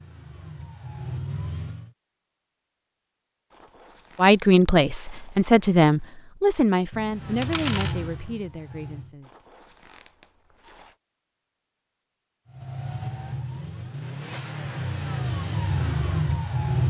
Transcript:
wide green place, and said to them, "Listen, my friends." Whenever they met, they repeated their grievances.